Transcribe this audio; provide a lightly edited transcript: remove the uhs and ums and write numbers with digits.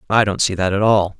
I don't see that at all.